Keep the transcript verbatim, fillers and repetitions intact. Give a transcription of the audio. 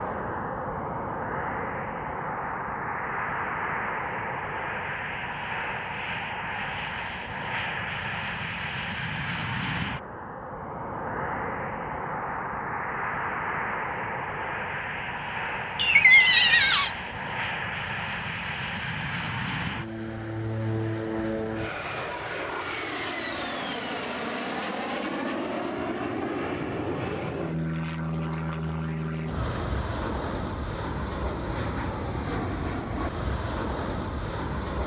(no speech)